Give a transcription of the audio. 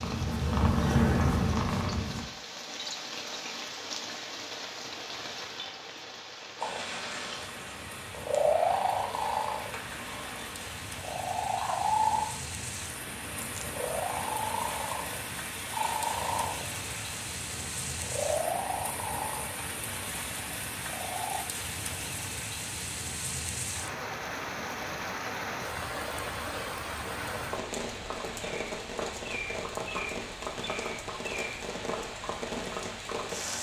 (no speech)